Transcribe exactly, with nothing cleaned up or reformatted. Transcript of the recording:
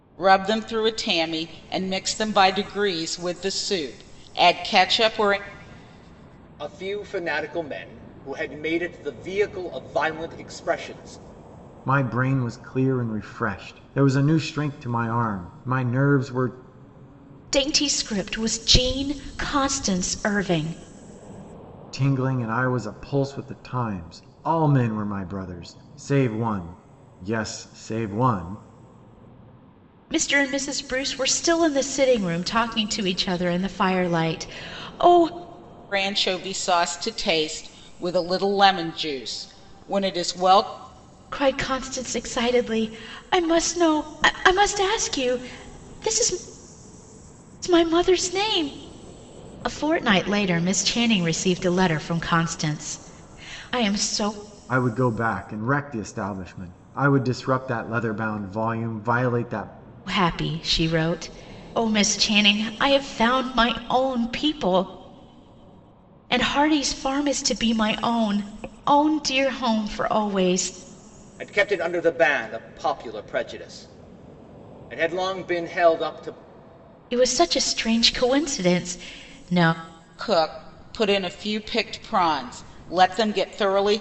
Rub them through a tammy, and mix them by degrees with the soup; add ketchup or... A few fanatical men who had made it the vehicle of violent expressions. My brain was clear and refreshed. There was a new strength to my arm. My nerves were... Dainty script was Jean Constance Irving. Tingling, and I was a pulse with the times. All men were my brothers, save one. Yes, save one. Mister and Missus Bruce were still in the sitting room talking to each other in the firelight. Oh, anchovy sauce to taste, with a little lemon juice. When it is well... cried Constance excitedly. I must know, I, I must ask you. This is it's my mother's name. A fortnight later, Miss Channing received a letter from Constance. I am so... I would go back and wreck the establishment. I would disrupt that leather-bound volume, violate that... Happy, she wrote. Oh, Miss Channing, I have found my own people. And Hardy's farm is to be my own, own dear home for always. And kept it under the ban of popular prejudice. It had long been held up to... It was such a strange coincidence. No. Cook, put in a few picked prawns. Let them get thoroughly